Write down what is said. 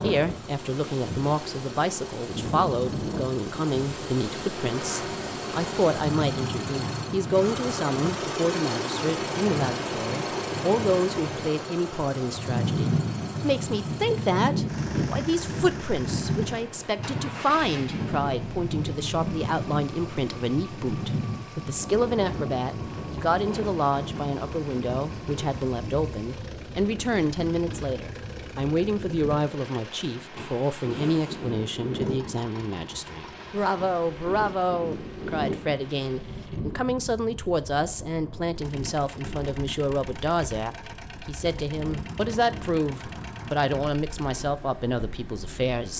Here, after looking at the marks of the bicycle which followed, going and coming, the neat footprints, I thought I might intervene. He is going to summon before the magistrate, in the laboratory, all those who have played any part in this tragedy. It makes me think that, why, these footprints, which I expected to find, he cried, pointing to the sharply outlined imprint of a neat boot. With the skill of an acrobat, he got into the lodge by an upper window, which had been left open, and returned 10 minutes later. I am waiting for the arrival of my chief before offering any explanation to the examining magistrate. Bravo, bravo, cried Fred again, and coming suddenly towards us and planting himself in front of Monsieur Robert Darzac, he said to him, "What does that prove? But I don't want to mix myself up in other people's affairs."